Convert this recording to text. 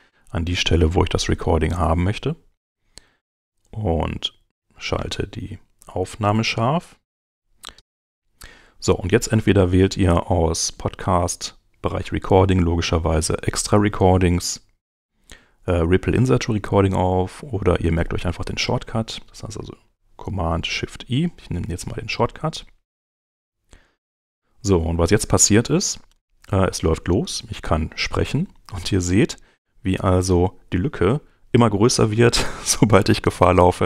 an die Stelle, wo ich das Recording haben möchte. Und schalte die Aufnahme scharf. So, und jetzt entweder wählt ihr aus Podcast, Bereich Recording, logischerweise Extra Recordings, Ripple Insert to Recording auf, oder ihr merkt euch einfach den Shortcut. Das heißt also Command-Shift-I. Ich nehme jetzt mal den Shortcut. So, und was jetzt passiert ist, es läuft los, ich kann sprechen und ihr seht, wie also die Lücke immer größer wird, sobald ich Gefahr laufe,